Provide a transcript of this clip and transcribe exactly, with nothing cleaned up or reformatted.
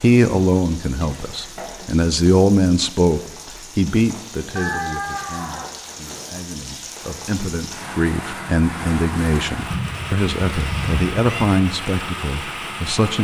He alone can help us. And as the old man spoke, he beat the table with his hand in the agony of impotent grief and indignation for his effort, for the edifying spectacle of such an